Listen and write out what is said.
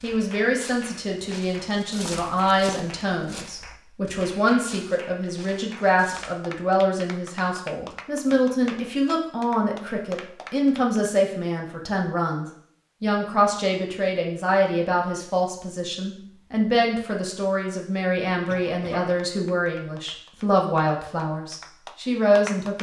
He was very sensitive to the intentions of eyes and tones, which was one secret of his rigid grasp of the dwellers in his household. Miss Middleton, if you look on at cricket, in comes a safe man for 10 runs. Young Crossjay betrayed anxiety about his false position, and begged for the stories of Mary Ambree and the others who were English. Love wildflowers. She rose and took